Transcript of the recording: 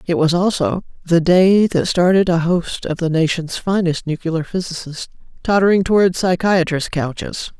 It was also the day that started a host of the nation's finest nuclear physicists tottering toward psychiatrist couches.